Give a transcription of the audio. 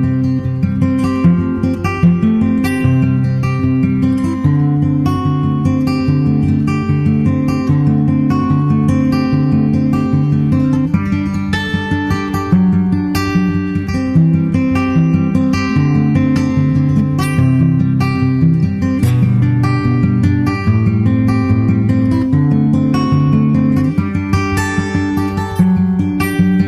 (no speech)